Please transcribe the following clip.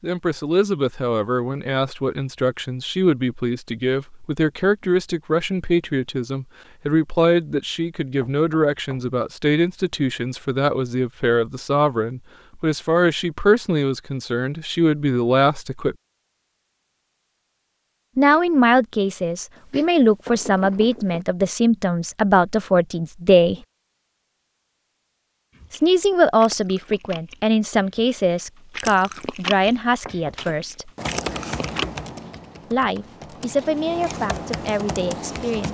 Empress Elizabeth, however, when asked what instructions she would be pleased to give, with her characteristic Russian patriotism, had replied that she could give no directions about state institutions, for that was the affair of the sovereign, but as far as she personally was concerned, she would be the last to quit. Now in mild cases, we may look for some abatement of the symptoms about the 14th day. Sneezing will also be frequent, and in some cases, cough, dry and husky at first. Life is a familiar fact of everyday experience.